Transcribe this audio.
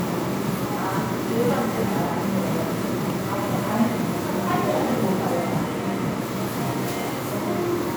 (no speech)